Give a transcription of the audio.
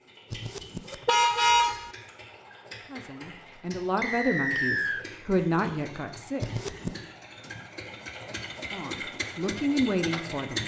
Cousin and a lot of other monkeys who had not yet got sick on, looking and waiting for them.